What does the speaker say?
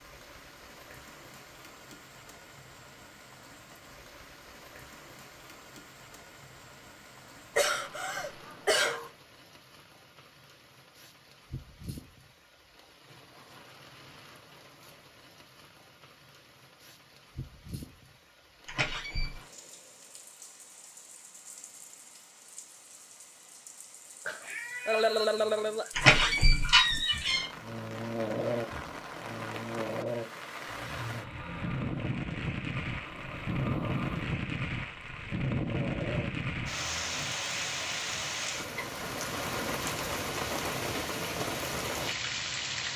(no speech)